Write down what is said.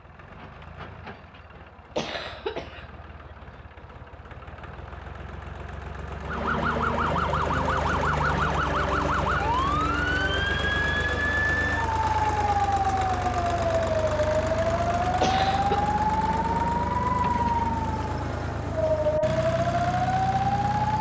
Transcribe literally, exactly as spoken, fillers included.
(no speech)